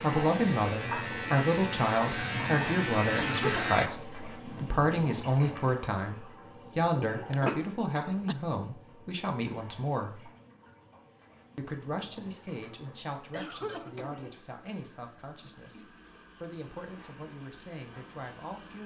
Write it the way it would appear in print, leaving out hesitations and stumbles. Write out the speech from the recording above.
Our beloved Mother, our little child, our dear brother, is with Christ. The parting is only for a time. Yonder, in our beautiful heavenly home, we shall meet once more. You could rush to the stage and shout directions to the audience without any self-consciousness, for the importance of what you were saying would drive all fear